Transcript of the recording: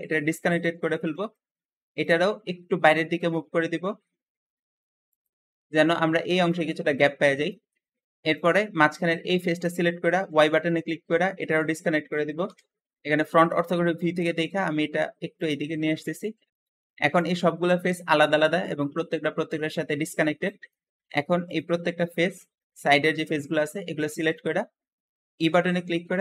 এটা ডিসকানেক্টেড করে ফেলবো। এটারও একটু বাইরের দিকে মুভ করে দিব যেন আমরা এই অংশে কিছুটা গ্যাপ পেয়ে যাই। এরপরে মাঝখানের এই ফেসটা সিলেক্ট করে ওয়াই বাটনে ক্লিক করে এটারও ডিসকানেক্ট করে দিব। এখানে ফ্রন্ট অর্থোগোনাল ভিউ থেকে দেখা আমি এটা একটু এইদিকে নিয়ে আসতেছি। এখন এই সবগুলো ফেস আলাদা আলাদা এবং প্রত্যেকটার সাথে ডিসকানেক্টেড। এখন এই প্রত্যেকটা ফেস সাইডের যে ফেসগুলো আছে এগুলো সিলেক্ট করে ই বাটনে ক্লিক করে